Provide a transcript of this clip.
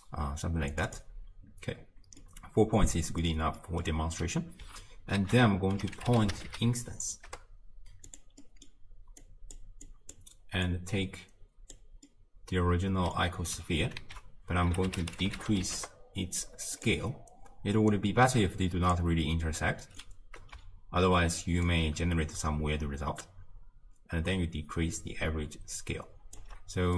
something like that. Okay, 4 points is good enough for demonstration. And then I'm going to point instance and take the original icosphere, but I'm going to decrease its scale. It would be better if they do not really intersect. Otherwise, you may generate some weird result. And then you decrease the average scale. So